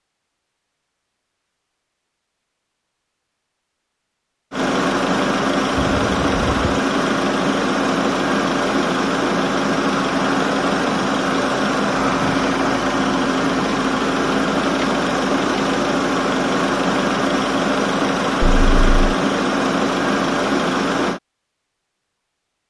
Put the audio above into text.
(no speech)